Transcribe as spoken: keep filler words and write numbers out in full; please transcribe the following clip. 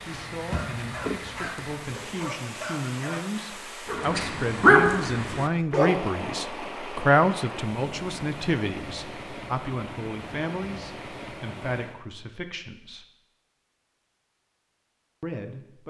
We saw an inextricable confusion of human limbs, outspread wings and flying draperies, crowds of tumultuous nativities, opulent holy families, emphatic crucifixions. Red, but